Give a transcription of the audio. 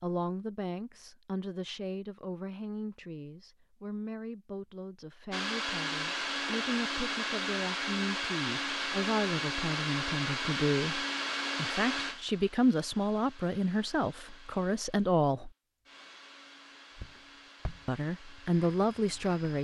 Along the banks, under the shade of overhanging trees, were merry boatloads of family parties, making a picnic of their afternoon tea, as our little party intended to do. In fact, she becomes a small opera in herself, chorus and all. Butter and the lovely strawberry